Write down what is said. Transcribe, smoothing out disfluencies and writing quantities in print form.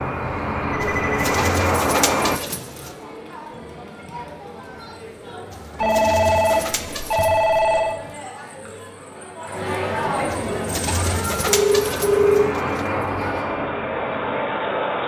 (no speech)